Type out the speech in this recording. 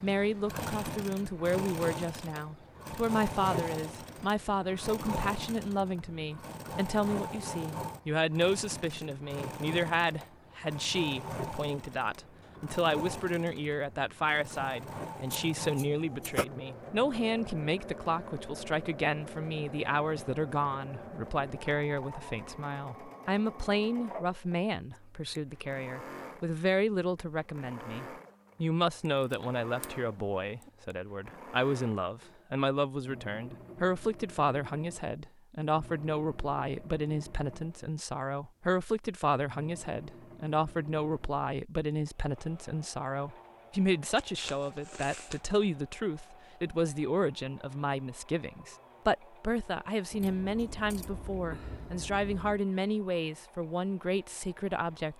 Mary looked across the room to where we were just now, to where my father is. My father, so compassionate and loving to me. And tell me what you see. You had no suspicion of me, neither had she, pointing to Dot, until I whispered in her ear at that fireside, and she so nearly betrayed me. No hand can make the clock which will strike again for me the hours that are gone, replied the carrier with a faint smile. I am a plain, rough man, pursued the carrier, with very little to recommend me. You must know that when I left here a boy, said Edward, I was in love, and my love was returned. Her afflicted father hung his head, and offered no reply but in his penitence and sorrow. Her afflicted father hung his head, and offered no reply but in his penitence and sorrow. He made such a show of it that, to tell you the truth, it was the origin of my misgivings. But, Bertha, I have seen him many times before, and striving hard in many ways for one great sacred object,